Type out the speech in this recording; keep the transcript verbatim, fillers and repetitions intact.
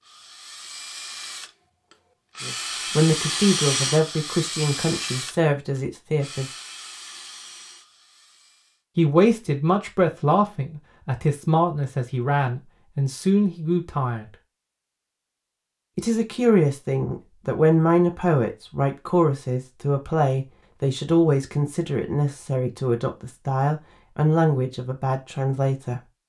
when the cathedrals of every Christian country served as its theatres. He wasted much breath laughing at his smartness as he ran, and soon he grew tired. It is a curious thing that when minor poets write choruses to a play, they should always consider it necessary to adopt the style and language of a bad translator.